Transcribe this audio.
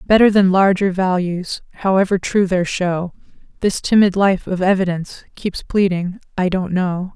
better than larger values, however true their show. This timid life of evidence keeps pleading, I don't know.